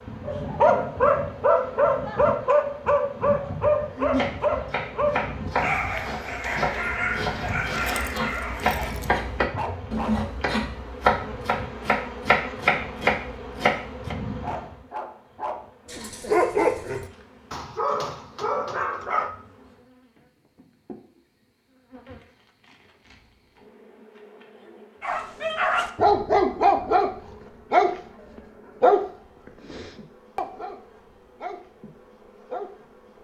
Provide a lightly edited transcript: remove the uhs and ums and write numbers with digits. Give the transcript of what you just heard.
(no speech)